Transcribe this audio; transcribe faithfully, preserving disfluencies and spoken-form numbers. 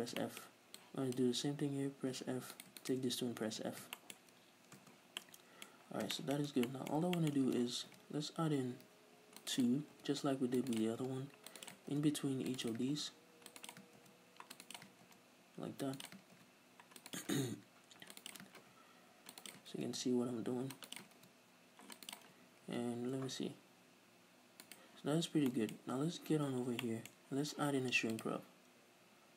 press F. I'm going to do the same thing here, press F, take this two and press F. Alright, so that is good. Now all I want to do is, let's add in two, just like we did with the other one, in between each of these, like that. So you can see what I'm doing. And let me see. So that's pretty good. Now let's get on over here. Let's add in a shrink wrap.